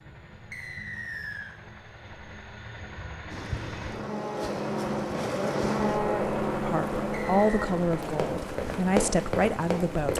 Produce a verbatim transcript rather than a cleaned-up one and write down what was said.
Harbor, all the color of gold, and I stepped right out of the boat.